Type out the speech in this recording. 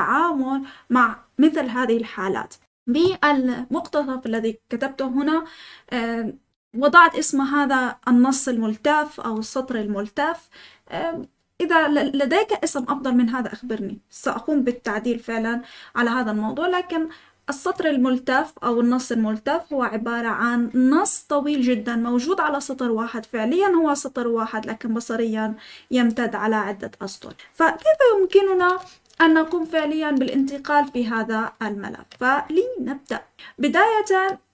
التعامل مع مثل هذه الحالات. بالمقتطف الذي كتبته هنا وضعت اسم هذا النص الملتف أو السطر الملتف. إذا لديك اسم أفضل من هذا أخبرني، سأقوم بالتعديل فعلا على هذا الموضوع. لكن السطر الملتف أو النص الملتف هو عبارة عن نص طويل جدا موجود على سطر واحد، فعليا هو سطر واحد لكن بصريا يمتد على عدة أسطر. فكيف يمكننا أن نقوم فعليا بالانتقال في هذا الملف؟ فلنبدأ بداية